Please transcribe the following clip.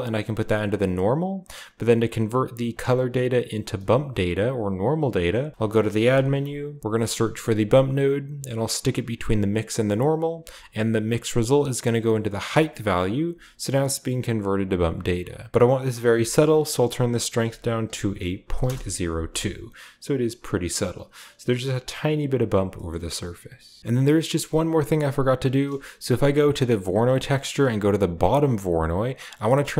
and I can put that under the normal. But then to convert the color data into bump data or normal data, I'll go to the add menu. We're going to search for the bump node, and I'll stick it between the mix and the normal, and the mix result is going to go into the height value. So now it's being converted to bump data. But I want this very subtle, so I'll turn the strength down to a 0.02. So it is pretty subtle. So there's just a tiny bit of bump over the surface. And then there's just one more thing I forgot to do. So if I go to the Voronoi texture and go to the bottom Voronoi, I want to turn